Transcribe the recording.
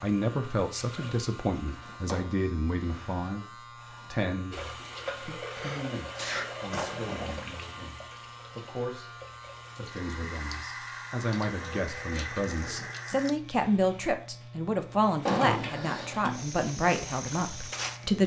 I never felt such a disappointment as I did in waiting 5, 10, 15 minutes on the school. Of course, the things were done, as I might have guessed from their presence. Suddenly, Captain Bill tripped and would have fallen flat had not Trot and Button Bright held him up.